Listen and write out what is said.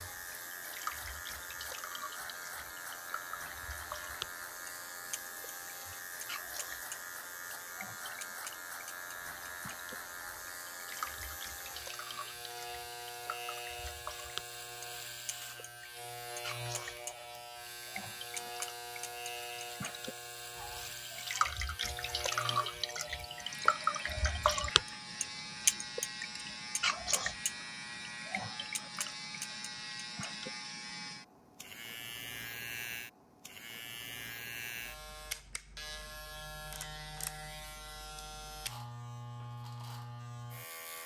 (no speech)